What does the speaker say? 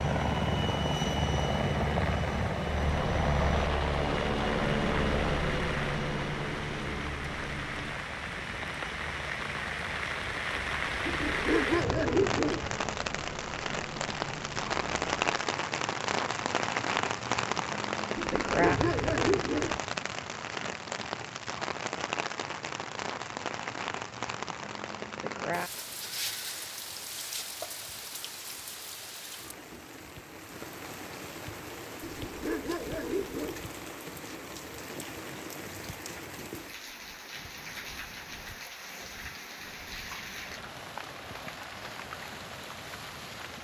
(no speech)